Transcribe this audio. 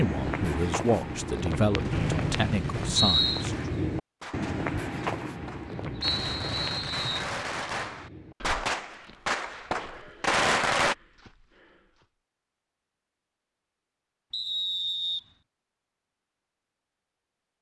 anyone who has watched the development of technical science.